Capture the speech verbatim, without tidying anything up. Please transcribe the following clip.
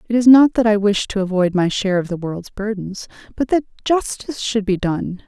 It is not that I wish to avoid my share of the world's burdens, but that justice should be done,